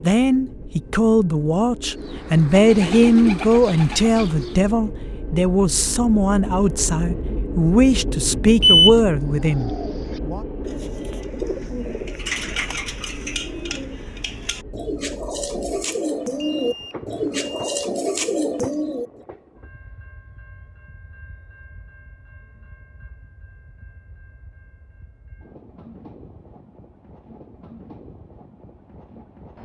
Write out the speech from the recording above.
Then he called the watch and bade him go and tell the devil there was someone outside who wished to speak a word with him. What?